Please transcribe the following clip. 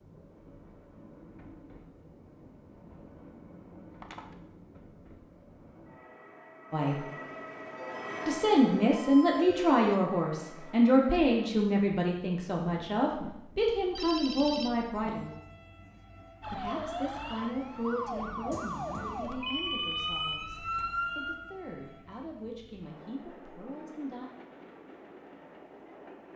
Wife. Descend, miss, and let me try your horse, and your page, whom everybody thinks so much of. Bid him come and hold my bridle. Perhaps this final cruelty of the woodmother would be the end of her sorrows. And the third, out of which came a heap of pearls and diamonds.